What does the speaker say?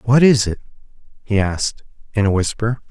"What is it?" he asked in a whisper.